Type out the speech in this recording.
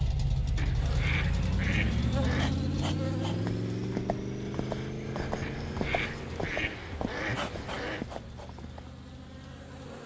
(no speech)